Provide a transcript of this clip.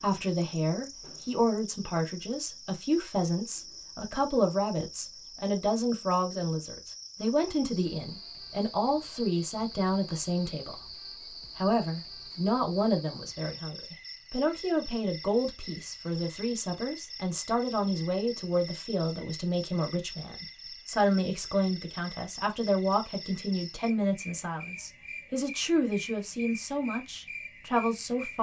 After the hare, he ordered some partridges, a few pheasants, a couple of rabbits, and a dozen frogs and lizards. They went into the inn, and all three sat down at the same table. However, not one of them was very hungry. Pinocchio paid a gold piece for the 3 suppers and started on his way toward the field that was to make him a rich man. Suddenly exclaimed the Countess, after their walk had continued 10 minutes in silence: "Is it true that you have seen so much, traveled so far